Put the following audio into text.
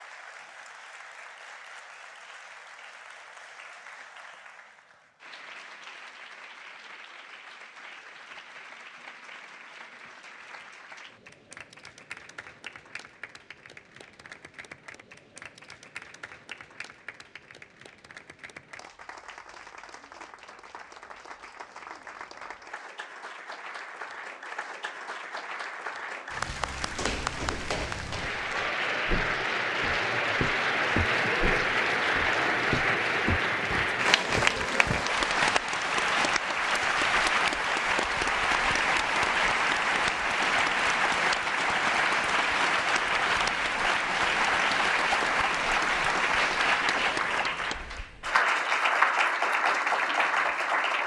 (no speech)